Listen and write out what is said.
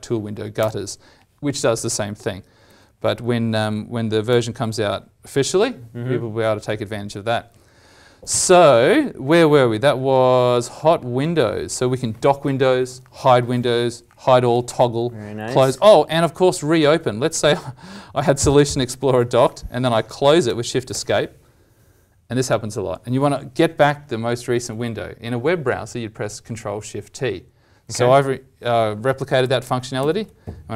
tool window gutters, which does the same thing. But when the version comes out officially, people will be able to take advantage of that. So where were we? That was hot windows. So we can dock windows, hide all, toggle, close. Oh, and of course reopen. Let's say I had Solution Explorer docked and then I close it with Shift Escape. And this happens a lot. And you want to get back the most recent window. In a web browser, you'd press Control Shift T. Okay. So I've replicated that functionality.